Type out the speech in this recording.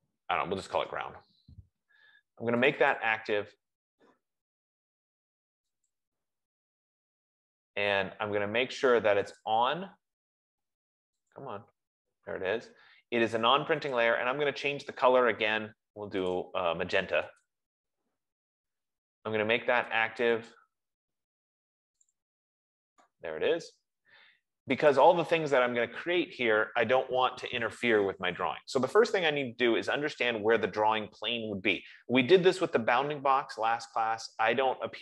I don't know, we'll just call it ground. I'm going to make that active. And I'm going to make sure that it's on. Come on, there it is. It is a non-printing layer, and I'm going to change the color again. We'll do magenta. I'm going to make that active. There it is. Because all the things that I'm going to create here, I don't want to interfere with my drawing. So the first thing I need to do is understand where the drawing plane would be. We did this with the bounding box last class. I don't appear